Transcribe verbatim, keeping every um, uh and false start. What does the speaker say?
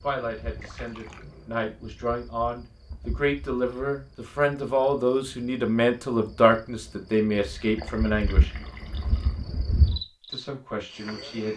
Twilight had descended. Night was drawing on. The great deliverer, the friend of all those who need a mantle of darkness that they may escape from an anguish. To some question which he had